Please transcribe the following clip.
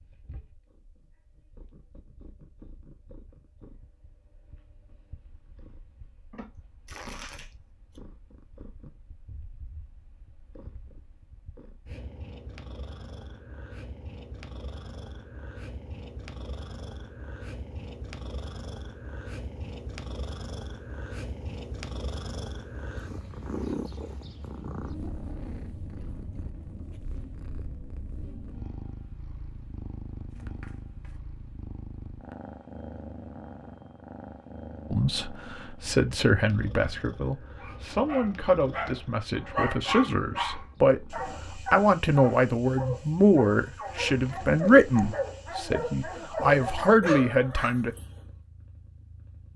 Said Sir Henry Baskerville. Someone cut out this message with a scissors, but I want to know why the word moor should have been written, said he. I have hardly had time to